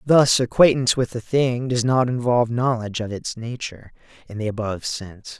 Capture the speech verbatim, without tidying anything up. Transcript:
Thus, acquaintance with a thing does not involve knowledge of its nature in the above sense.